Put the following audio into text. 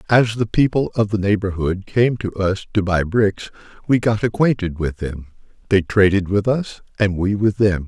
As the people of the neighborhood came to us to buy bricks, we got acquainted with them. They traded with us, and we with them.